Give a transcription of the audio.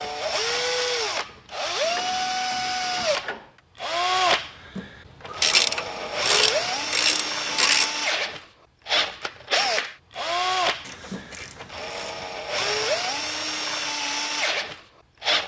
(no speech)